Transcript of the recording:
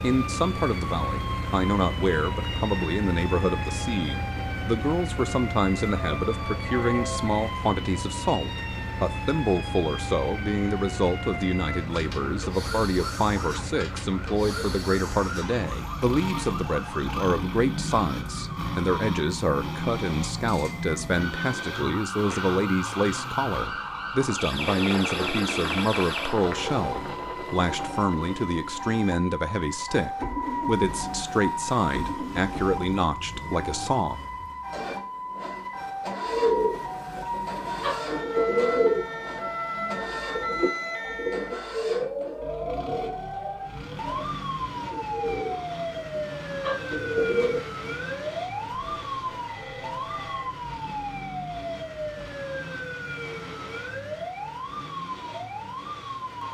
In some part of the valley, I know not where, but probably in the neighborhood of the sea, the girls were sometimes in the habit of procuring small quantities of salt, a thimbleful or so being the result of the united labors of a party of 5 or 6 employed for the greater part of the day. The leaves of the breadfruit are of great size, and their edges are cut and scalloped as fantastically as those of a lady's lace collar. This is done by means of a piece of mother-of-pearl shell, lashed firmly to the extreme end of a heavy stick, with its straight side accurately notched like a saw.